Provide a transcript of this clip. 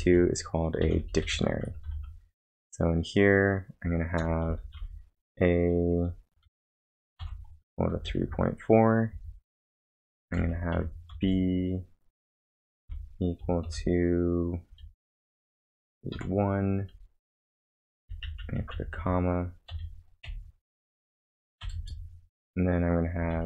to is called a dictionary. So in here, I'm going to have a 3.4. I'm going to have b equal to 1. I'm going to put a comma. And then I'm going to have